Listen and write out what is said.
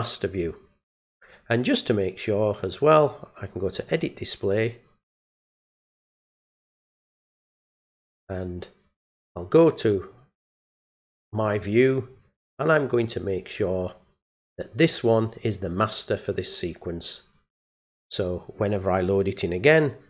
master view. And just to make sure as well, I can go to edit display and I'll go to my view, and I'm going to make sure that this one is the master for this sequence. So whenever I load it in again,